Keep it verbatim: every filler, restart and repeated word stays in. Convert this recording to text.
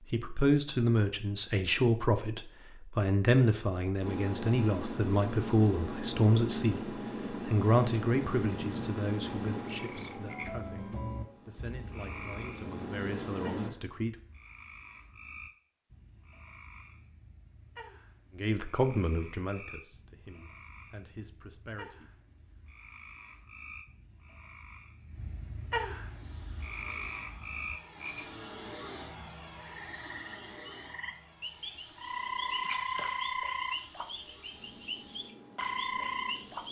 He proposed to the merchants a sure profit by indemnifying them against any loss that might befall them by storms at sea, and granted great privileges to those who built ships for that traffic. The Senate likewise, among various other honors, decreed gave the cognomen of Germanicus to him and his prosperity.